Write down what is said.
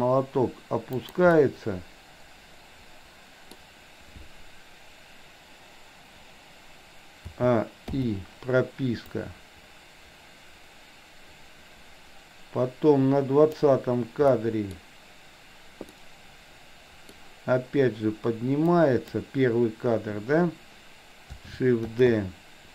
молоток опускается, и прописка. Потом на 20-м кадре опять же поднимается первый кадр, да? Shift D.